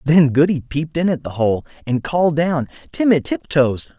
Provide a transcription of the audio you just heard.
Then Goody peeped in at the hole and called down, "Timmy Tiptoes,